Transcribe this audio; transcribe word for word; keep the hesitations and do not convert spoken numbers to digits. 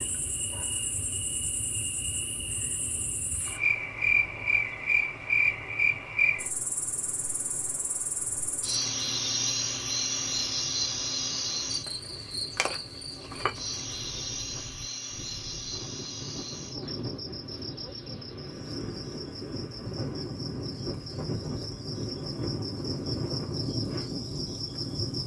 (no speech)